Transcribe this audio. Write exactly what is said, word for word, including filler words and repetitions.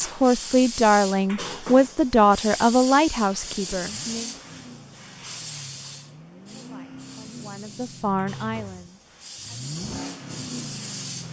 Horsefleet Darling was the daughter of a lighthouse keeper named the light of one of the Farne Islands.